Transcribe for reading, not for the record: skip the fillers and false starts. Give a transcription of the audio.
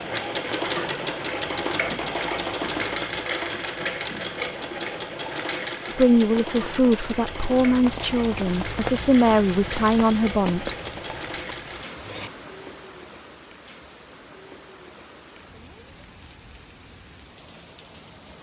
Bring you a little food for that poor man's children, as Sister Mary was tying on her bonnet.